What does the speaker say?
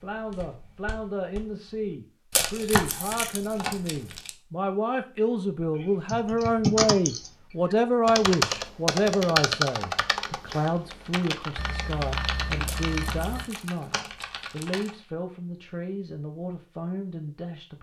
Flounder, flounder in the sea, prithee hearken unto me. My wife Ilsebil will have her own way, whatever I wish, whatever I say. The clouds flew across the sky, and it grew dark as night. The leaves fell from the trees, and the water foamed and dashed